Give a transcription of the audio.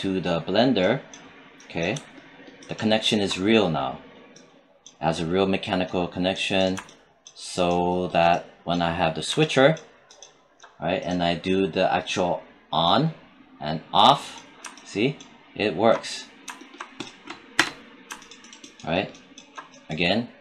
to the blender. Okay, the connection is real now, as a real mechanical connection, so that when I have the switcher, right, and I do the actual on and off, see, it works. Right, again,